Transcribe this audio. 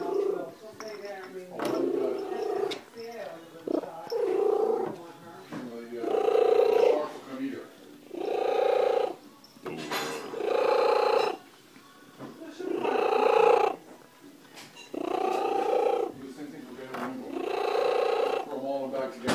(no speech)